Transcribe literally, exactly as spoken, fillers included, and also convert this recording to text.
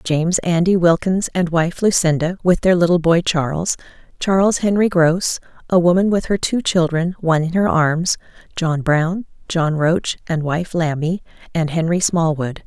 James Andy Wilkins and wife Lucinda with their little boy Charles, Charles Henry Gross, a woman with her two children, one in her arms, John Brown, John Roach and wife Lammy, and Henry Smallwood.